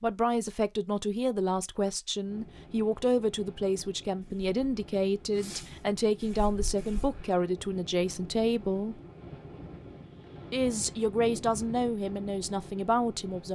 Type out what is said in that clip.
But Bryce affected not to hear the last question. He walked over to the place which Campany had indicated, and taking down the second book, carried it to an adjacent table. "Your Grace doesn't know him and knows nothing about him," observed